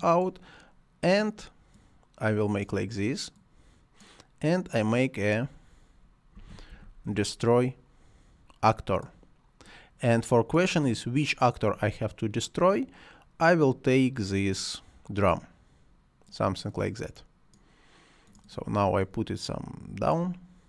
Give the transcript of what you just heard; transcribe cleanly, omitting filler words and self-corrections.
out, and I will make like this, and I make a destroy actor. And for question is which actor I have to destroy, I will take this drum, something like that. So now I put it some down,